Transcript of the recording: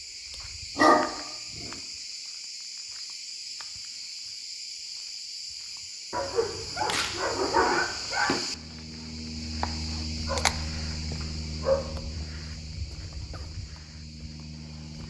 (no speech)